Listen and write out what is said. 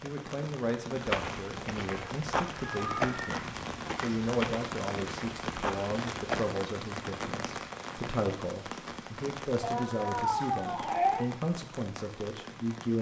You would claim the rights of a doctor, and you would instigate routine, for you know a doctor always seeks to prolong the troubles of his business, to title, and he expressed a desire to see them, in consequence of which you